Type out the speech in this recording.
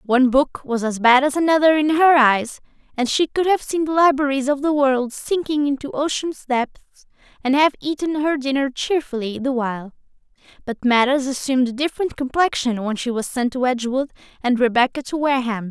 One book was as bad as another in her eyes, and she could have seen the libraries of the world sinking into ocean's depths and have eaten her dinner cheerfully the while. But matters assumed a different complexion when she was sent to Edgewood and Rebecca to Wareham.